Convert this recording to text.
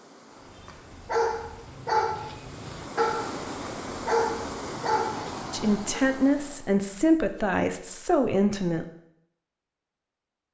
Intentness and sympathize so intimately.